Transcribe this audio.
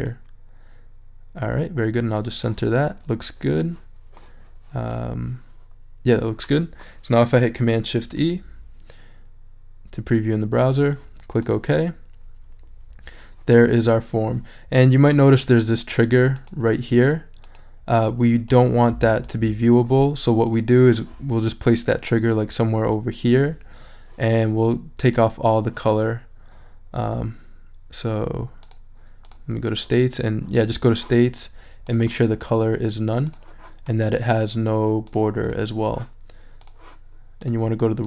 here. All right, very good, and I'll just center that. Looks good. Yeah, that looks good. So now if I hit Command-Shift-E to preview in the browser, click OK, there is our form. And you might notice there's this trigger right here. We don't want that to be viewable, so what we do is we'll just place that trigger like somewhere over here, and we'll take off all the color. So let me go to states, and yeah, just go to states and make sure the color is none and that it has no border as well. And you want to go to the